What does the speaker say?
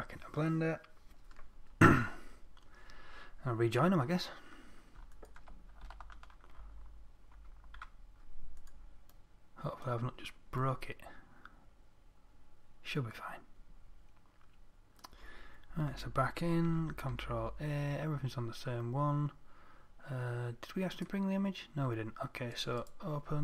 back into Blender. I'll rejoin them, I guess. Hopefully I've not just broke it. Should be fine. Right, so back in, Control A, everything's on the same one. Did we actually bring the image? No we didn't. Okay, so open